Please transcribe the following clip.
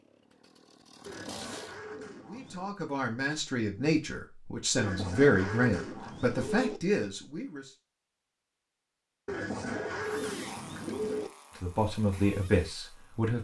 We talk of our mastery of nature, which sounds very grand, but the fact is to the bottom of the abyss would have